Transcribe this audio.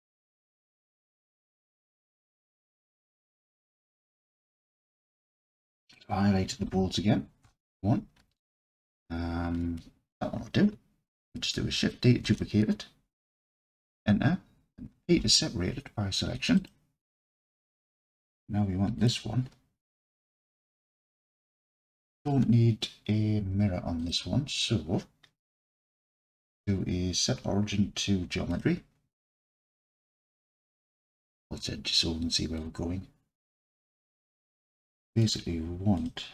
Highlight the boards again. One. That one will do. We'll just do a Shift D to duplicate it. Enter. And P to separate it by selection. Now we want this one. Don't need a mirror on this one, so do a set origin to geometry. Let's just so we can see where we're going. Basically, we want